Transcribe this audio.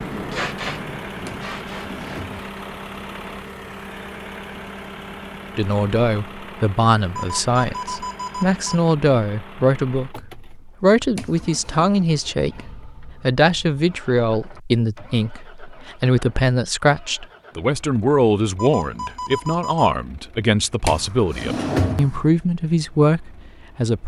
De Nordau, the Barnum of science. Max Nordau wrote a book. Wrote it with his tongue in his cheek, a dash of vitriol in the ink, and with a pen that scratched. The Western world is warned, if not armed, against the possibility of it. The improvement of his work as a